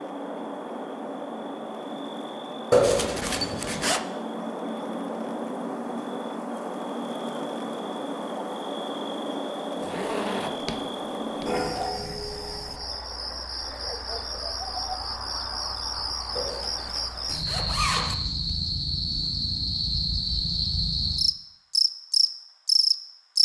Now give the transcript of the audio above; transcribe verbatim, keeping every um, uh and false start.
(no speech)